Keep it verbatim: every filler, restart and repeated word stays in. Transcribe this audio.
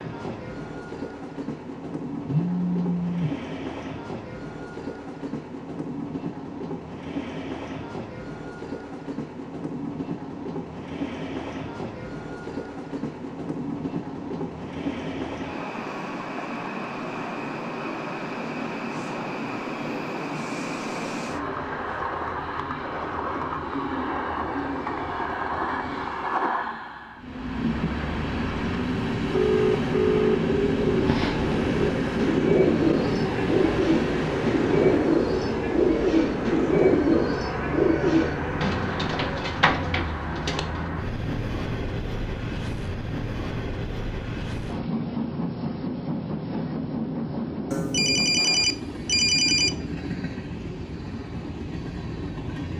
(no speech)